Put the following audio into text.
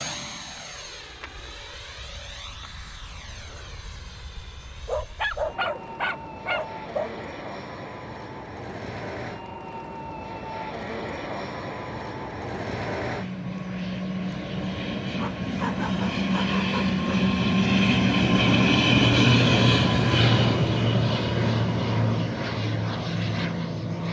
(no speech)